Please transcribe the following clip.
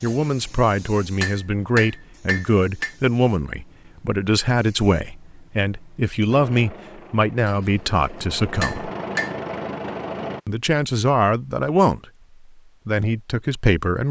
Your woman's pride towards me has been great and good and womanly, but it has had its way, and, if you love me, might now be taught to succumb. The chances are that I won't." Then he took his paper and